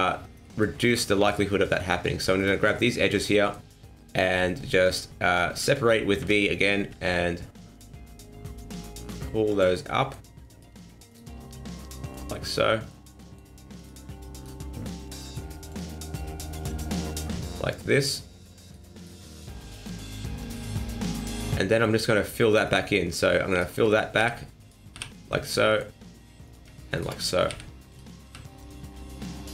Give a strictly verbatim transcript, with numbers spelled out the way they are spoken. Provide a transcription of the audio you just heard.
uh, reduce the likelihood of that happening. So I'm going to grab these edges here and just uh, separate with V again and pull those up like so. Like this. And then I'm just going to fill that back in. So I'm going to fill that back like so and like so.